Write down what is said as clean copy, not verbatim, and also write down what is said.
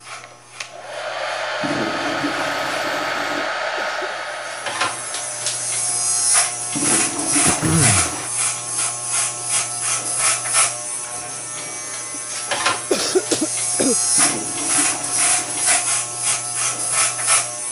(no speech)